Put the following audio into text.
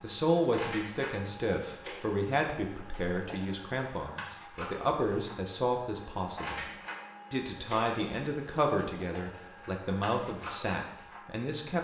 The sole was to be thick and stiff, for we had to be prepared to use crampons, with the uppers as soft as possible. Easy to tie the end of the cover together like the mouth of the sack, and this kept